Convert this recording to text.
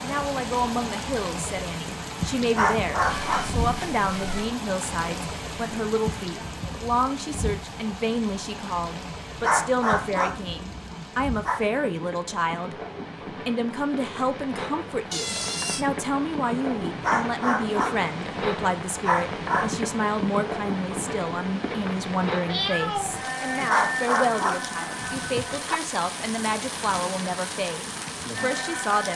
Now will I go among the hills, said Annie. She may be there. So up and down the green hillsides went her little feet. Long she searched, and vainly she called, but still no fairy came. I am a fairy, little child, and am come to help and comfort you. Now tell me why you weep, and let me be your friend, replied the spirit, as she smiled more kindly still on Annie's wondering face. And now, farewell, dear child. Be faithful to yourself, and the magic flower will never fade. First she saw them